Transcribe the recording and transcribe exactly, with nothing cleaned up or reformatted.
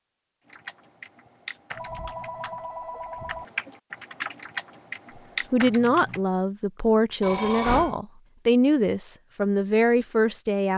who did not love the poor children at all. They knew this from the very first day